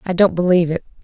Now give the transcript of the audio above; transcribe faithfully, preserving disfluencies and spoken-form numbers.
I don't believe it.